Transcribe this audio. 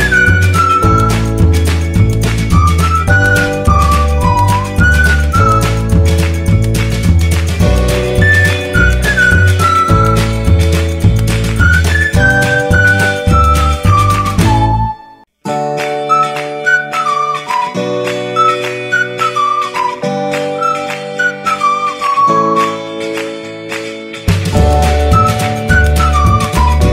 (no speech)